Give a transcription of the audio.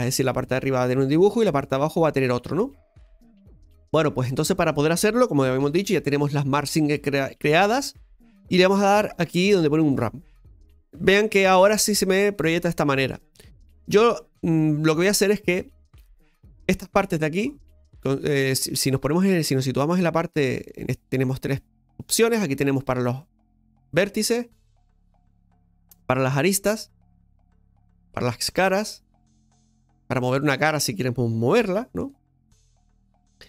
Es decir, la parte de arriba va a tener un dibujo y la parte de abajo va a tener otro, ¿no? Bueno, pues entonces para poder hacerlo, como ya habíamos dicho, ya tenemos las margins creadas. Y le vamos a dar aquí donde pone un RAM. Vean que ahora sí se me proyecta de esta manera. Yo lo que voy a hacer es que estas partes de aquí, si nos situamos en la parte, tenemos 3 opciones. Aquí tenemos para los vértices, para las aristas, para las caras, para mover una cara si queremos moverla, ¿no?